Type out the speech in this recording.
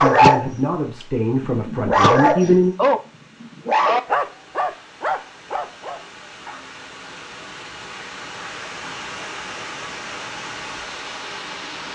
This man has not abstained from affronting him even in... Oh!